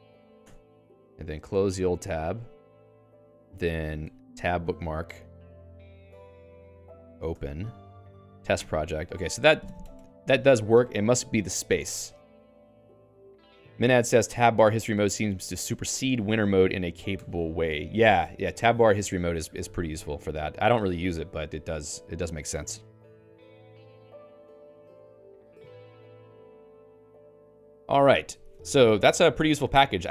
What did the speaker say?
and then close the old tab, then tab bookmark, open, test project. Okay, so that does work. It must be the space. Minad says tab bar history mode seems to supersede winter mode in a capable way. Yeah, tab bar history mode is pretty useful for that. I don't really use it, but it does make sense. All right, so that's a pretty useful package.